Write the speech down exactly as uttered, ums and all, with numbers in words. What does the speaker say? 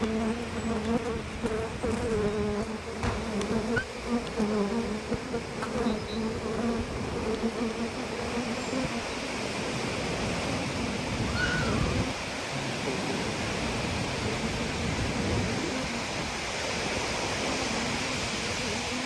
(no speech)